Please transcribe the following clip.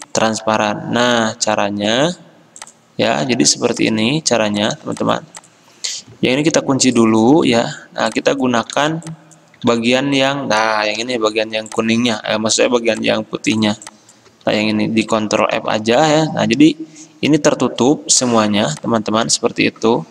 transparan. Nah, caranya ya, jadi seperti ini caranya, teman-teman. Yang ini kita kunci dulu ya. Nah, kita gunakan bagian yang, nah yang ini bagian yang kuningnya, maksudnya bagian yang putihnya. Nah, yang ini di Ctrl F aja ya. Nah, jadi ini tertutup semuanya, teman-teman, seperti itu.